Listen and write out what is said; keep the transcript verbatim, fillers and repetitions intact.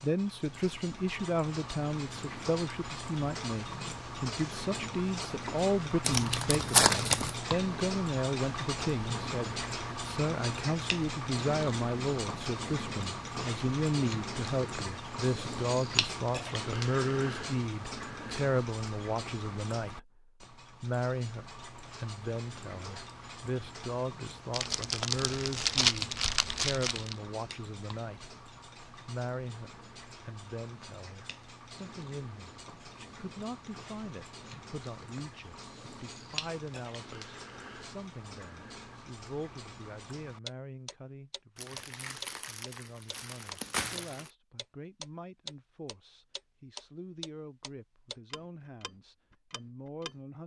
Then Sir Tristram issued out of the town with such fellowship as he might make, and did such deeds that all Britain spake of them. Then Gouvernail went to the king and said, Sir, I counsel you to desire my lord Sir Tristram, as in your need, to help you. This dog has fought like a murderer's deed, terrible in the watches of the night. Marry her, and then tell her. This dog has fought like a murderer's deed, terrible in the watches of the night. Marry her, and then tell her. Something in him. She could not define it, could not reach it, defied analysis. Something then revolted at the idea of marrying Cuddy, divorcing him, and living on his money. At the last, by great might and force, he slew the Earl Grip with his own hands, and more than